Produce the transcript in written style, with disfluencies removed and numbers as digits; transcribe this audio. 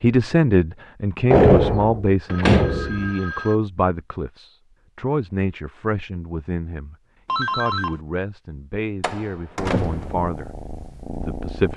He descended and came to a small basin of the sea enclosed by the cliffs. Troy's nature freshened within him. He thought he would rest and bathe here before going farther. The Pacific